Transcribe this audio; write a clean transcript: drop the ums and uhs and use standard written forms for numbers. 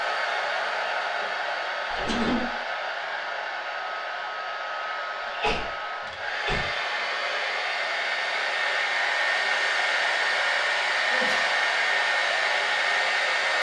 (no speech)